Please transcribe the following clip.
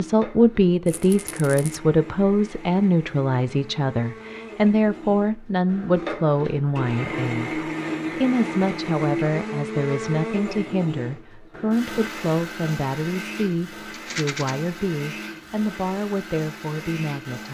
The result would be that these currents would oppose and neutralize each other, and therefore none would flow in wire A. Inasmuch, however, as there is nothing to hinder, current would flow from battery C through wire B, and the bar would therefore be magnetized.